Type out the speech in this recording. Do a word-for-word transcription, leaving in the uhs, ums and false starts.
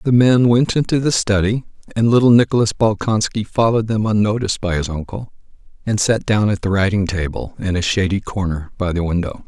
The men went into the study, and little Nicholas Bolkonsky followed them unnoticed by his uncle, and sat down at the writing table in a shady corner by the window.